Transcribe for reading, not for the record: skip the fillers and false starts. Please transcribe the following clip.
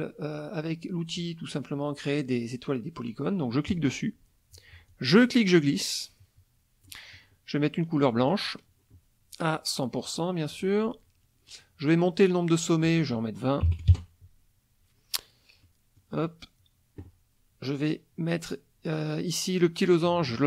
avec l'outil tout simplement créer des étoiles et des polygones. Donc je clique dessus, je clique, je glisse, je vais mettre une couleur blanche à 100% bien sûr, je vais monter le nombre de sommets, je vais en mettre 20, hop, je vais mettre ici le petit losange,